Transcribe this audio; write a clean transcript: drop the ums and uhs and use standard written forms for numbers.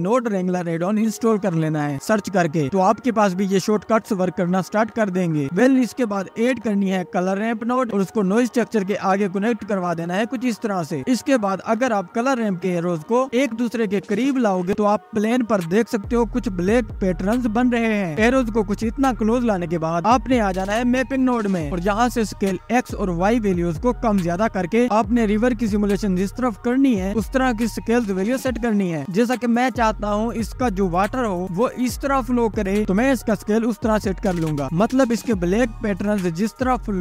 Node Wrangler add on install कर लेना है सर्च करके, तो आपके पास भी ये शॉर्टकट्स वर्क करना स्टार्ट कर देंगे। वेल इसके बाद ऐड करनी है कलर रैंप नोड और उसको नॉइज स्ट्रक्चर के आगे कनेक्ट करवा देना है कुछ इस तरह से। इसके बाद अगर आप कलर रैंप के एरोज को एक दूसरे के करीब लाओगे तो आप प्लेन पर देख सकते हो कुछ ब्लैक पैटर्न्स बन रहे हैं। एरोज को कुछ इतना क्लोज लाने के बाद आपने आ जाना है मैपिंग नोड में और यहाँ से स्केल एक्स और वाई वैल्यूज को कम ज्यादा करके आपने रिवर की सिमुलेशन जिस तरफ करनी है उस तरह की स्केल वैल्यू सेट करनी है। जैसा कि मैं चाहता हूँ इसका जो वाटर हो वो इस तरह फ्लो करे तो मैं इसका स्केल उस तरह सेट कर लूंगा, मतलब इसके ब्लैक पैटर्न्स जिस तरह